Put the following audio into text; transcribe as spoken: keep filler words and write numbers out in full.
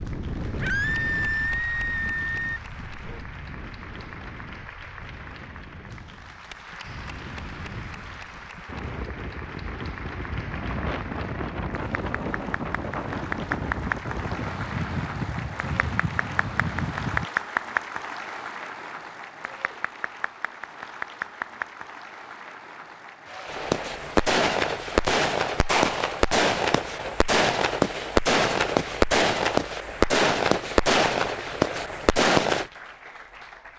(no speech)